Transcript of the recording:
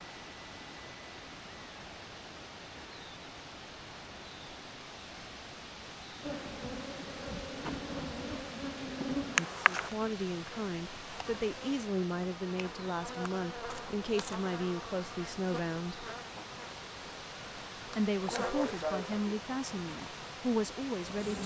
In quantity and kind, that they easily might have been made to last a month, in case of my being closely snowbound. And they were supported by Henry Casimir, who was always ready